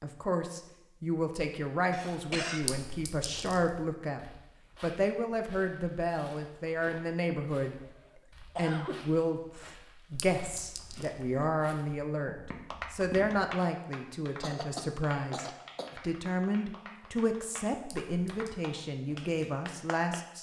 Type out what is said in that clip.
Of course, you will take your rifles with you and keep a sharp lookout, but they will have heard the bell if they are in the neighborhood and will guess that we are on the alert, so they're not likely to attempt a surprise. Determined to accept the invitation you gave us last